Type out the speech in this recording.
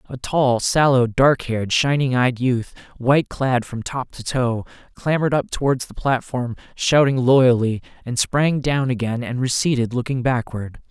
A tall, sallow, dark-haired, shining-eyed youth, white-clad from top to toe, clambered up towards the platform, shouting loyally, and sprang down again and receded, looking backward.